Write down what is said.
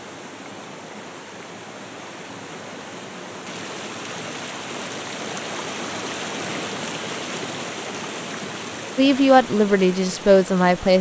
Leave you at liberty to dispose of my place